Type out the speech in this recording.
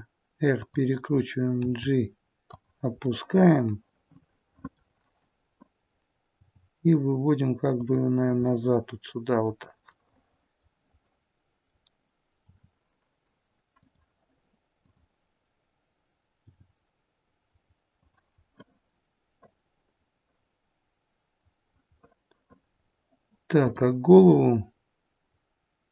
R перекручиваем, G опускаем и выводим как бы, наверное, назад вот сюда вот так. Так, а голову